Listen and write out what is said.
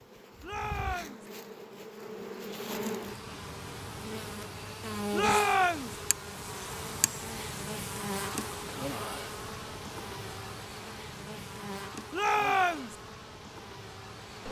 (no speech)